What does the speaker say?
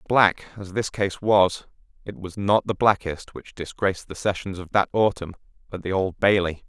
Black as this case was, it was not the blackest which disgraced the sessions of that autumn at the Old Bailey.